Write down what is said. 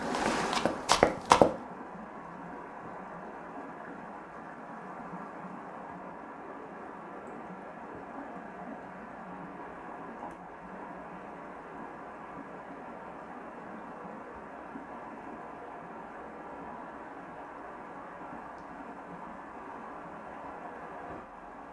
(no speech)